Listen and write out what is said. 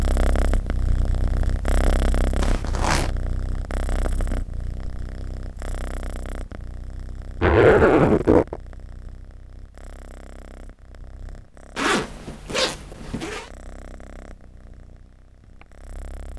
(no speech)